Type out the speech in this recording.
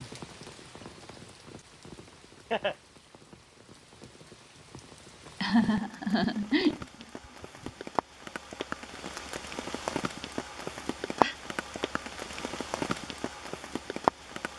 (no speech)